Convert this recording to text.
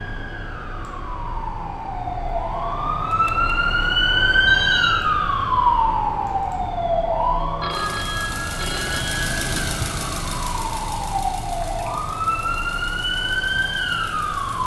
(no speech)